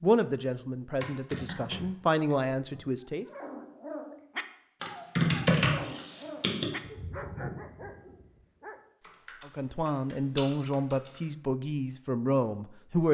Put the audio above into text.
One of the gentlemen present at the discussion, finding my answer to his taste, Antoine and Don Jean-Baptiste Bourguise from Rome, who were